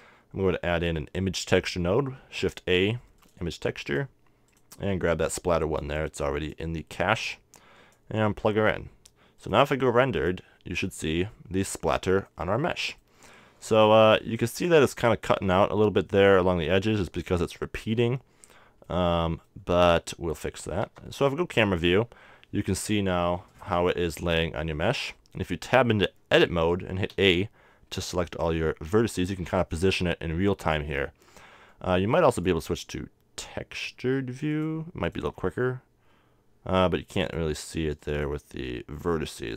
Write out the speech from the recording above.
I'm going to add in an image texture node, Shift A, image texture, and grab that splatter one there. It's already in the cache, and plug her in. So now if I go rendered, you should see the splatter on our mesh. So you can see that it's kind of cutting out a little bit there along the edges. It's because it's repeating, but we'll fix that. So if I go camera view, you can see now how it is laying on your mesh. And if you tab into edit mode and hit A to select all your vertices, you can kind of position it in real time here. You might also be able to switch to textured view. It might be a little quicker, but you can't really see it there with the vertices.